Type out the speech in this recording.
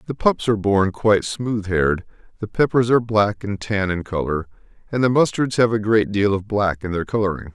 The pups are born quite smooth-haired, the peppers are black and tan in color, and the mustards have a great deal of black in their coloring.